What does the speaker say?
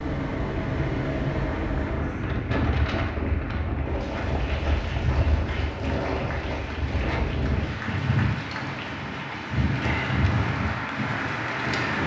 (no speech)